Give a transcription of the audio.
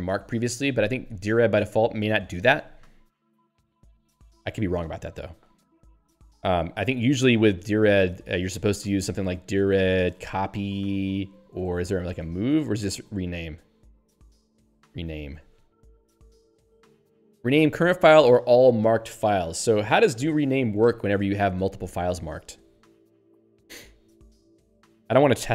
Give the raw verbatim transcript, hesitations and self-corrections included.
mark previously, but I think D-Red by default may not do that. I could be wrong about that though. Um, I think usually with D-Red, uh, you're supposed to use something like D-Red copy, or is there like a move, or is this rename? Rename. Rename current file or all marked files. So how does do rename work whenever you have multiple files marked? I don't want to test